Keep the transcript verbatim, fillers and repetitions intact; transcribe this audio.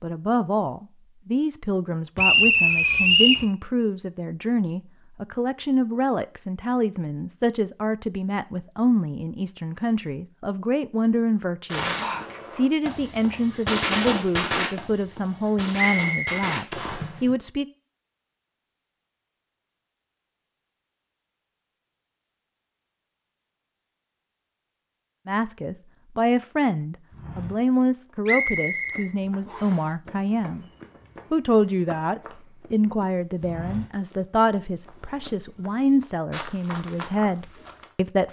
But above all, these pilgrims brought with them as convincing proofs of their journey a collection of relics and talismans, such as are to be met with only in Eastern countries, of great wonder and virtue. Seated at the entrance of his humble booth, at the foot of some holy man in his lap, he would speak Damascus by a friend, a blameless chiropodist whose name was Omar Khayyam. "Who told you that?" inquired the Baron, as the thought of his precious wine cellar came into his head. "That